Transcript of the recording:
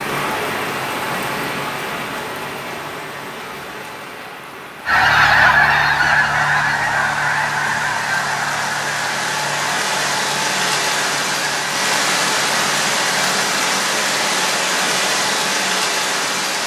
(no speech)